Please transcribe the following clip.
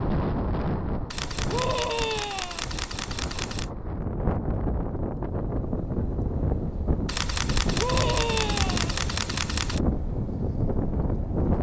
(no speech)